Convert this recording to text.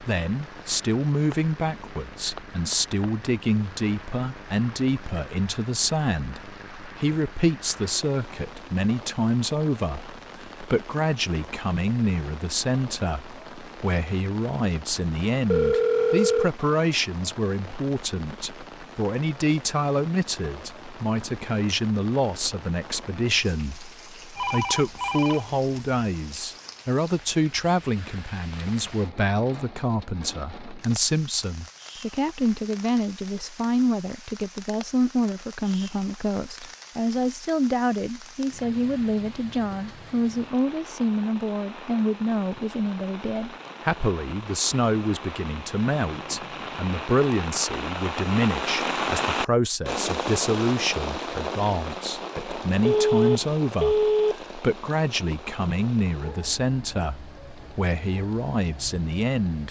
Then, still moving backwards and still digging deeper and deeper into the sand, he repeats the circuit many times over, but gradually coming nearer the center, where he arrives in the end. These preparations were important, for any detail omitted might occasion the loss of an expedition. They took 4 whole days. Their other 2 travelling companions were Bell the carpenter and Simpson. The captain took advantage of this fine weather to get the vessel in order for coming upon the coast. As I still doubted, he said he would leave it to John, who was the oldest seaman aboard, and would know if anybody did. Happily, the snow was beginning to melt, and the brilliancy would diminish as the process of dissolution advanced many times over, but gradually coming nearer the center, where he arrives in the end.